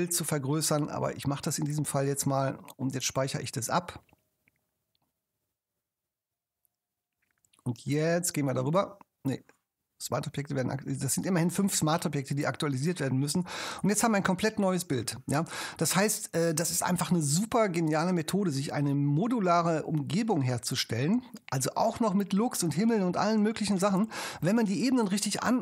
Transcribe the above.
zu vergrößern, aber ich mache das in diesem Fall jetzt mal und jetzt speichere ich das ab. Und jetzt gehen wir darüber. Nee, Smart-Objekte werden, das sind immerhin 5 Smart-Objekte, die aktualisiert werden müssen. Und jetzt haben wir ein komplett neues Bild. Ja? Das heißt, das ist einfach eine super geniale Methode, sich eine modulare Umgebung herzustellen. Also auch noch mit Lux und Himmel und allen möglichen Sachen. Wenn man die Ebenen richtig